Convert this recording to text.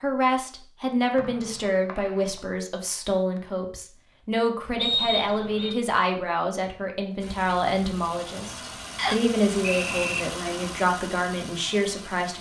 Her rest had never been disturbed by whispers of stolen copes. No critic had elevated his eyebrows at her infantile entomologist. But even as he laid hold of it, Lang had dropped the garment in sheer surprise to